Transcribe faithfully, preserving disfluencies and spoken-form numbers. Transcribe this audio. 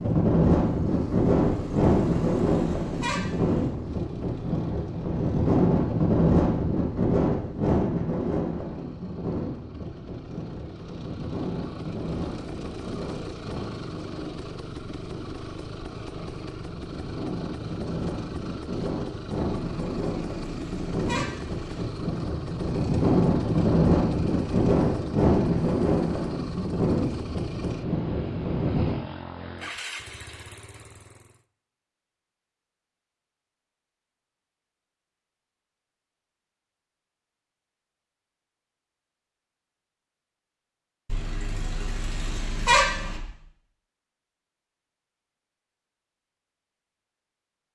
(no speech)